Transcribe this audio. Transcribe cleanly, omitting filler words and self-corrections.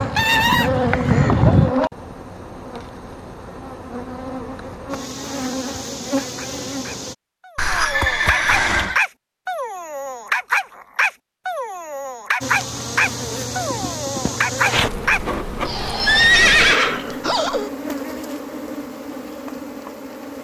(no speech)